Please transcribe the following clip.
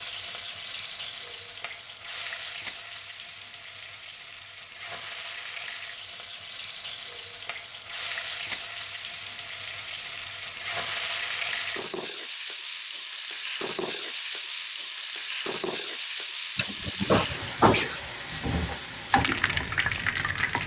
(no speech)